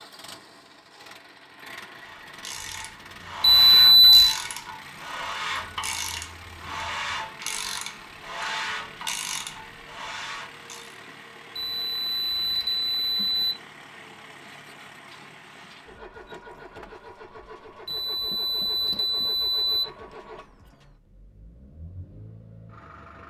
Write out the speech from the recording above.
(no speech)